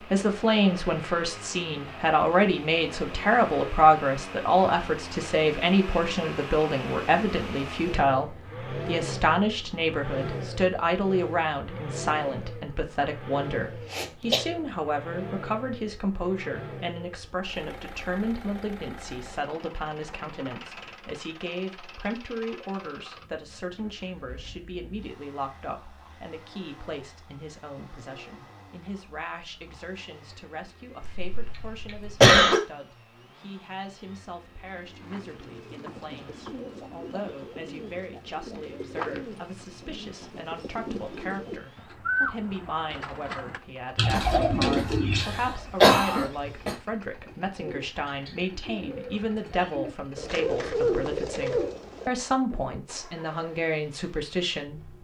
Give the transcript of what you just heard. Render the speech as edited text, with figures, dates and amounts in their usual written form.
as the flames, when first seen, had already made so terrible a progress that all efforts to save any portion of the building were evidently futile. The astonished neighborhood stood idly around in silent and pathetic wonder. He soon, however, recovered his composure, and an expression of determined malignancy settled upon his countenance, as he gave peremptory orders that a certain chamber should be immediately locked up, and the key placed in his own possession. In his rash exertions to rescue a favorite portion of his homestead, he has himself perished miserably in the flames, although, as you very justly observe, of a suspicious and untractable character. Let him be mine, however, he added after a pause. Perhaps a rider like Frederick Metzengerstein may tame even the devil from the stables of Berlifitzing. There are some points in the Hungarian superstition